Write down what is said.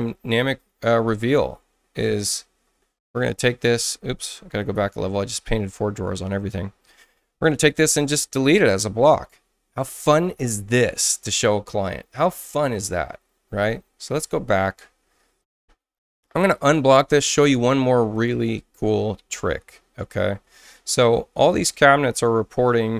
dynamic reveal is we're going to take this. Oops, I got to go back a level. I just painted 4 drawers on everything. We're going to take this and just delete it as a block. How fun is this to show a client? How fun is that, right? So let's go back. I'm going to unblock this, show you one more really cool trick, okay? So all these cabinets are reporting